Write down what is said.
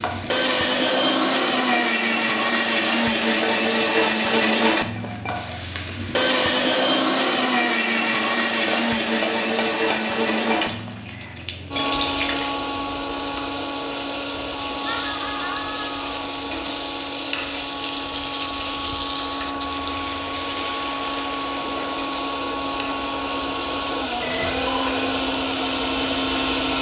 (no speech)